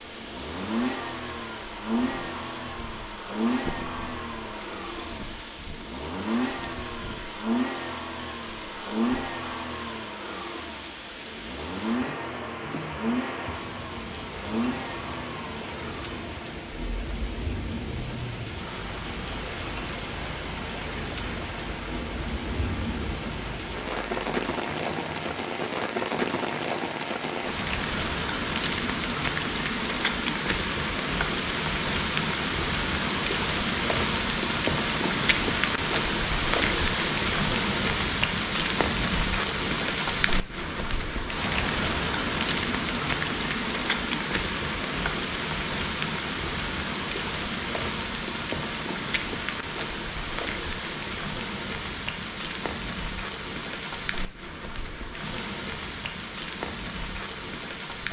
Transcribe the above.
(no speech)